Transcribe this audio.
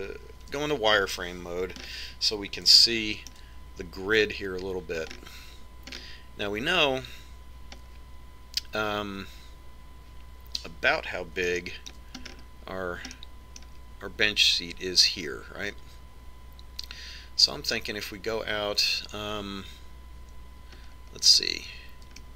go into wireframe mode so we can see the grid here a little bit. Now we know about how big our bench seat is here, right? So I'm thinking if we go out, let's see,